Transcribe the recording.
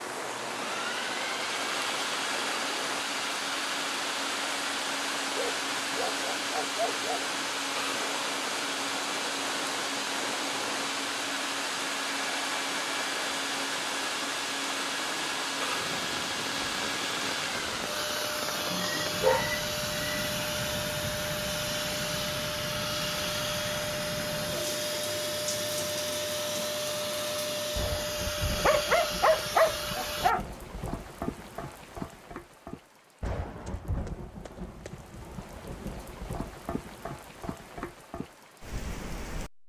(no speech)